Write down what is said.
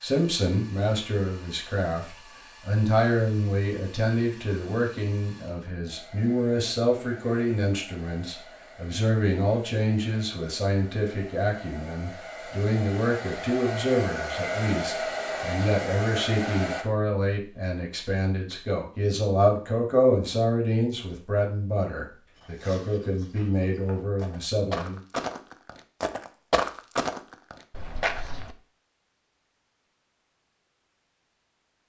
Simpson, master of his craft, untiringly attentive to the working of his numerous self-recording instruments, observing all changes with scientific acumen, doing the work of two observers at least, and yet ever seeking to correlate and expand its scope. He is allowed cocoa and sardines with bread and butter. The cocoa can be made over in acetylene.